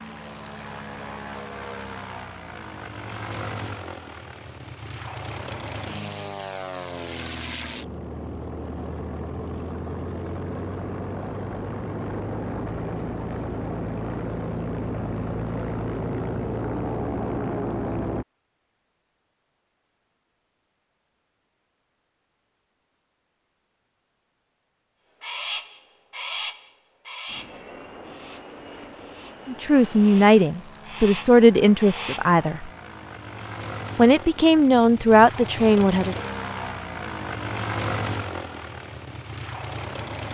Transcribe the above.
Truce in uniting for the sordid interests of either. When it became known throughout the train what had